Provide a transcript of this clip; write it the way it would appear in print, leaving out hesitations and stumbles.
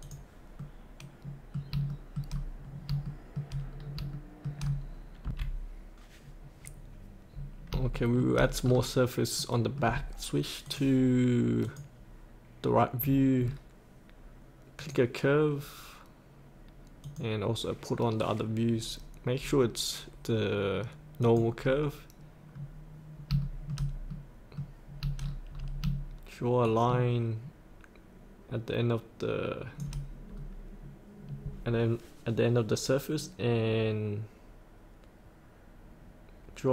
Okay, we will add more surface on the back. Switch to the right view, click a curve, and also put on the other views. Make sure it's the normal curve. Draw a line at the end of the surface and